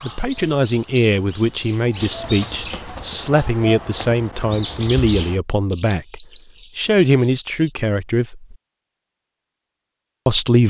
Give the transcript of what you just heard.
The patronising air with which he made this speech, slapping me at the same time familiarly upon the back, showed him in his true character of costly